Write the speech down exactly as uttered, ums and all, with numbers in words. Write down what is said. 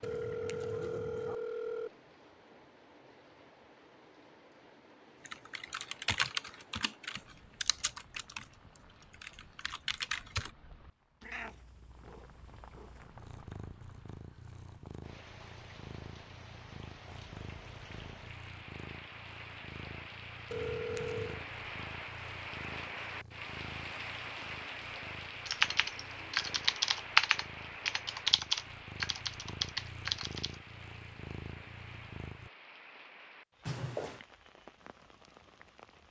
(no speech)